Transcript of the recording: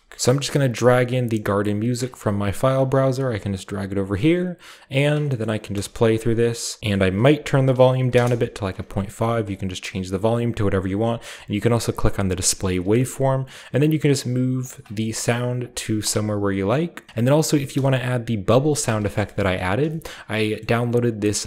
So I'm just going to drag in the garden music from my file browser. I can just drag it over here, and then I can just play through this. And I might turn the volume down a bit to like a 0.5. You can just change the volume to whatever you want. And you can also click on the display waveform, and then you can just move the sound to somewhere where you like. And then also, if you want to add the bubble sound effect that I added, I downloaded this